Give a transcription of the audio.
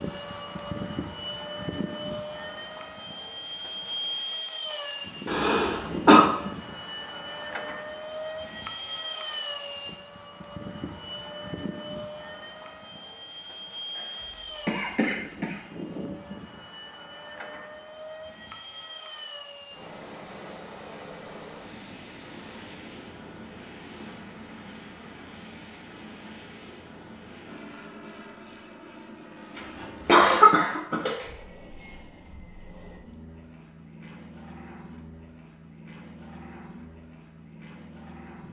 (no speech)